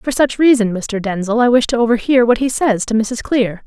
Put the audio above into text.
For such reason, Mr. Denzil, I wish to overhear what he says to Mrs. Clear."